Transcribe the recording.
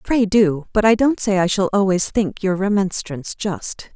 Pray do, but I don't say I shall always think your remonstrance just.